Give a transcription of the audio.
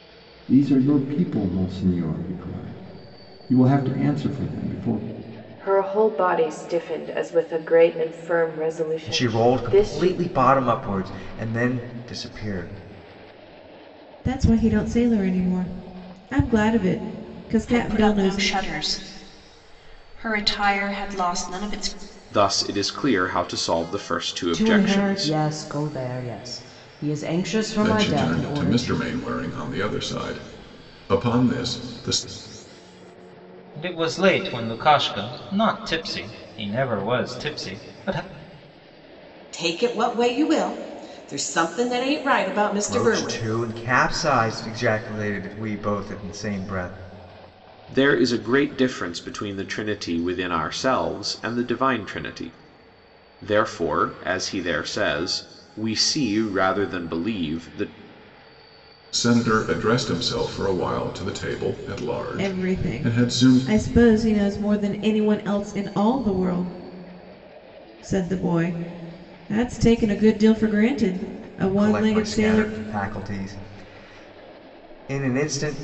These are your people, Monseigneur, he cried. You will have to answer for them before... Her whole body stiffened as with a great and firm resolution. She rolled completely bottom upwards and then disappeared. That's why he don't sail her anymore. I'm glad of it, because Captain Bill knows... no shutters. Her attire had lost none of its... Thus it is clear how to solve the first two objections. Yes, go there, yes. He is anxious for my death. Then she turned to Mr. Mainwaring on the other side. Upon this, It was late when Lukashka, not tipsy, he never was tipsy, but... Take it what way you will. There's something that ain't right about Mr. Berwick. To and capsized, ejaculated we both in the same breath. There is a great difference between the Trinity within ourselves and the Divine Trinity. Therefore, as he there says, we see rather than believe that... Senator addressed himself for a while to the table at large. Everything. And had soon... I suppose he knows more than anyone else in all the world, said the boy. That's taken a good deal for granted. A one-legged sailor... faculties. In an instant,